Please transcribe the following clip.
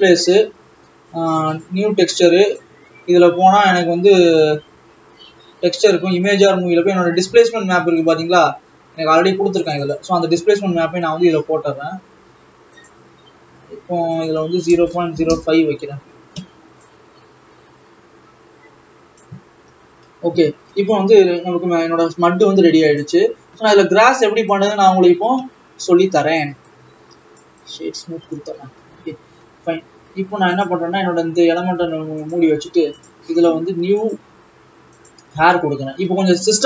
place new texture இதுல போனா எனக்கு வந்து texture இருக்கும் image or movie ல போய் என்னோட displacement map இருக்கு பாத்தீங்களா எனக்கு ஆல்ரெடி கொடுத்திருக்காங்க இதுல சோ அந்த displacement map நான் வந்து இதுல போட்டுறேன் இப்போ இதுல வந்து 0.05 வைக்கிறேன் ஓகே இப்போ வந்து நமக்கு என்னோட மட் வந்து ரெடி ஆயிடுச்சு சோ நான் இதுல grass எப்படி பண்றது நான் உங்களுக்கு இப்போ சொல்லி தரேன் shade smooth கொடுத்தறேன் ஓகே ஃபைன் இப்போ நான் என்ன பண்றேன்னா என்னோட இந்த எலிமெண்ட்ட மூடி வச்சிட்டு இதுல வந்து நியூ hair கொடுக்கிறேன் இப்போ கொஞ்சம்